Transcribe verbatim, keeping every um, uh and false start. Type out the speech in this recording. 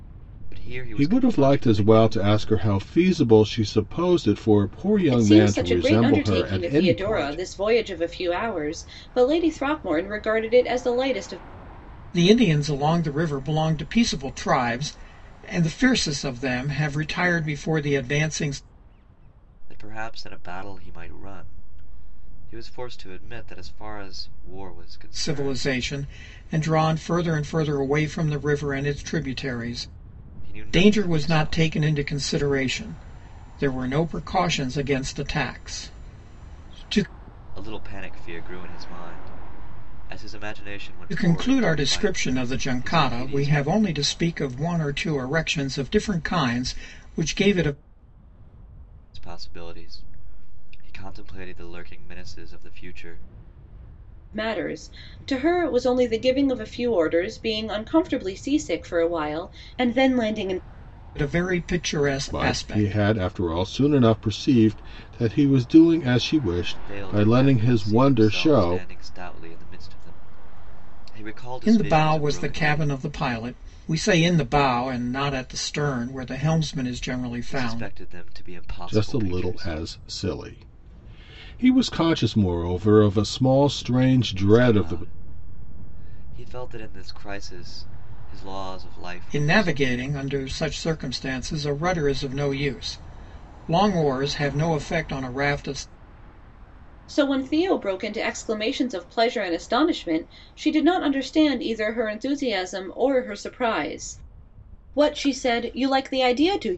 He would have liked as well to ask her how feasible she supposed it for a poor young man to resemble her at any point. This voyage of a few hours, but Lady Throckmorton regarded it as the lightest of. The Indians along the river belong to peaceable tribes, and the fiercest of them have retired before the advancing. That perhaps in a battle he might run. He was forced to admit that as far as war was concerned, civilization, and drawn further and further away from the river and its tributaries. Danger was not taken into consideration. There were no precautions against attacks. To a little panic fear grew in his mind. As his imagination went to conclude our description of the Jangada, we have only to speak of one or two erections of different kinds, which gave it a its possibilities. He contemplated the lurking menaces of the future. Matters. To her it was only the giving of a few orders, being uncomfortably seasick for a while, and then landing in a very picturesque but aspect. He had, after all, soon enough perceived that he was doing as she wished by letting his wonder show. In the bow was the cabin of the pilot. We say in the bow and not at the stern, where the helmsman is generally found. Them to be just a little as silly. He was conscious, moreover, of a small, strange dread of the. He felt that in this crisis, his laws of life. In navigating under such circumstances, a rudder is of no use. Long oars have no effect on a raft of. So when Theo broke into exclamations of pleasure and astonishment, she did not understand either her enthusiasm or her surprise. What, she said, you like the idea, do